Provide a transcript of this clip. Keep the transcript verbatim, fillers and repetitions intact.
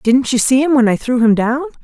Didn't you see him when I threw him down?